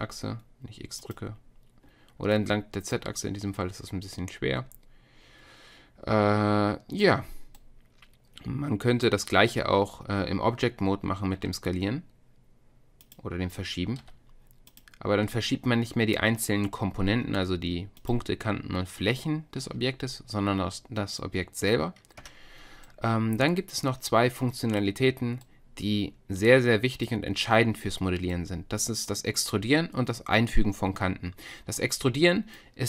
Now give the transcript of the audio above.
Y-Achse, wenn ich X drücke. Oder entlang der Z-Achse, in diesem Fall ist das ein bisschen schwer. Ja, man könnte das gleiche auch im Object-Mode machen mit dem Skalieren oder dem Verschieben. Aber dann verschiebt man nicht mehr die einzelnen Komponenten, also die Punkte, Kanten und Flächen des Objektes, sondern das Objekt selber. Dann gibt es noch zwei Funktionalitäten, die sehr, sehr wichtig und entscheidend fürs Modellieren sind. Das ist das Extrudieren und das Einfügen von Kanten. Das Extrudieren